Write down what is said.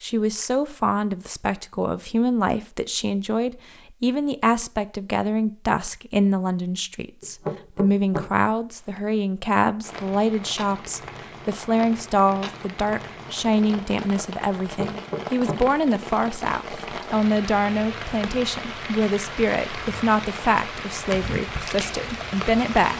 She was so fond of the spectacle of human life that she enjoyed even the aspect of gathering dusk in the London streets. The moving crowds, the hurrying cabs, the lighted shops, the flaring stalls, the dark, shining dampness of everything. He was born in the far South, on the Darnau plantation, where the spirit, if not the fact, of slavery persisted. Bennett Baggs